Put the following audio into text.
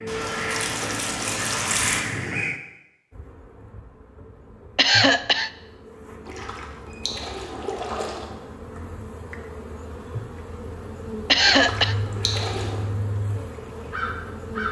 (no speech)